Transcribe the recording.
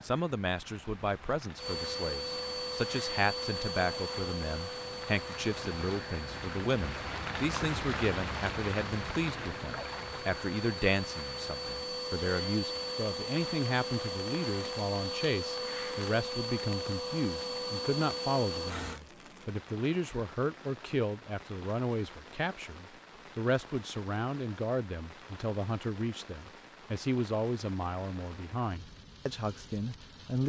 Some of the masters would buy presents for the slaves, such as hats and tobacco for the men, handkerchiefs and little things for the women. These things were given after they had been pleased with them, after either dancing or something, for their amusement. So if anything happened to the leaders while on chase, the rest would become confused, and could not follow the runaway. But if the leaders were hurt or killed after the runaways were captured, the rest would surround and guard them until the hunter reached them, as he was always a mile or more behind. Hedgehog skin and